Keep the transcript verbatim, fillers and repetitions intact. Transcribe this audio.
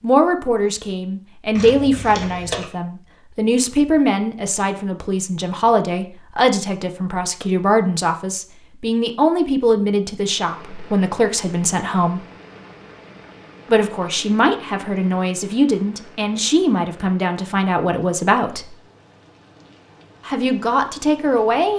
More reporters came, and Daly fraternized with them. The newspaper men, aside from the police and Jim Holliday, a detective from Prosecutor Barden's office, being the only people admitted to the shop when the clerks had been sent home. But of course, she might have heard a noise if you didn't, and she might have come down to find out what it was about. Have you got to take her away?